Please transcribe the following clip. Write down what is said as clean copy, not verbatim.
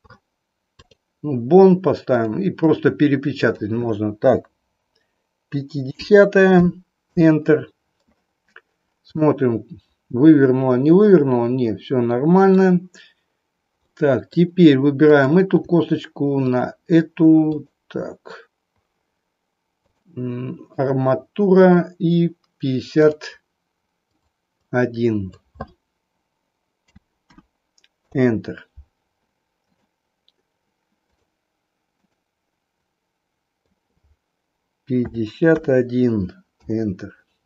Бон поставим и просто перепечатать можно. Так, 50-е, Enter. Смотрим, вывернуло, не вывернуло. Нет, все нормально. Так, теперь выбираем эту косточку на эту. Так, арматура и 51. Enter. Enter.